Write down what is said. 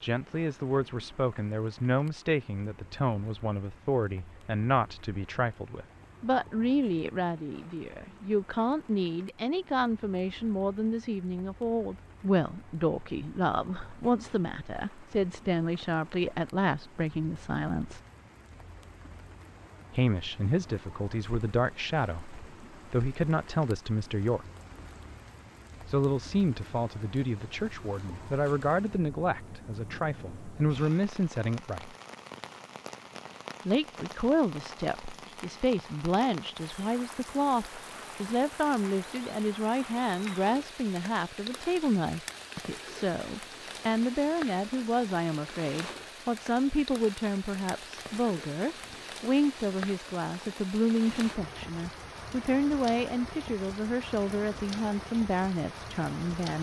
Gently as the words were spoken, there was no mistaking that the tone was one of authority, and not to be trifled with. "But really, Ratty, dear, you can't need any confirmation more than this evening afford." "Well, Dorky, love, what's the matter?" said Stanley sharply, at last breaking the silence. Hamish and his difficulties were the dark shadow, though he could not tell this to Mr. York. So little seemed to fall to the duty of the churchwarden that I regarded the neglect as a trifle, and was remiss in setting it right. Lake recoiled a step, his face blanched as white as the cloth, his left arm lifted, and his right hand grasping the haft of a table-knife. It's so. And the baronet, who was, I am afraid, what some people would term perhaps vulgar, winked over his glass at the blooming confectioner, who turned away and tittered over her shoulder at the handsome baronet's charming band.